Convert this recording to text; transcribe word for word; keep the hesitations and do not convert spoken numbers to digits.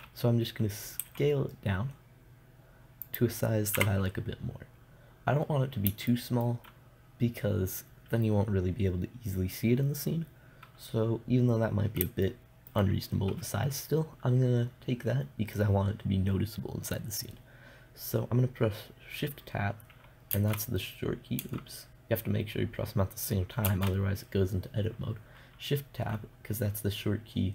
So I'm just going to scale it down to a size that I like a bit more. I don't want it to be too small because then you won't really be able to easily see it in the scene. So even though that might be a bit unreasonable of a size still, I'm going to take that because I want it to be noticeable inside the scene. So I'm going to press Shift Tab, and that's the short key. Oops. You have to make sure you press them at the same time, otherwise it goes into edit mode. Shift Tab, because that's the short key